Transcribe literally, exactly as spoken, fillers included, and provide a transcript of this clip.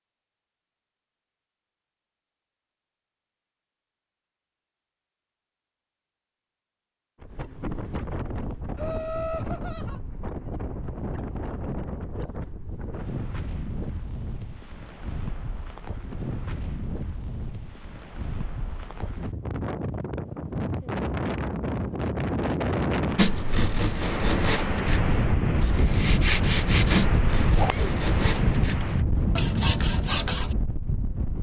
(no speech)